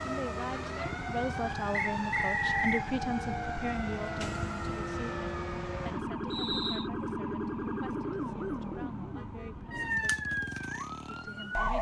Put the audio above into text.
When they arrived, Rose left Oliver in the coach, under pretense of preparing the old gentleman to receive him, and sending up the card by the servant, requested to see Mr. Brownlow on very pressing business.